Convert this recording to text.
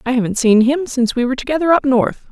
I haven't seen him since we were together up north.